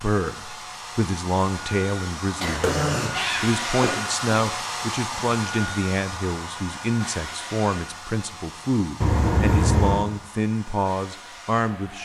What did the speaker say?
fur, with his long tail and grizzly hair, with his pointed snout, which is plunged into the anthills whose insects form its principal food, and his long, thin paws, armed with